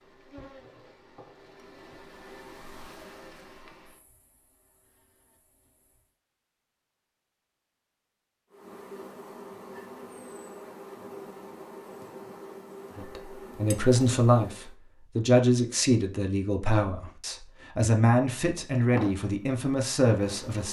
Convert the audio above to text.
In a prison for life, the judges exceeded their legal power. As a man fit and ready for the infamous service of a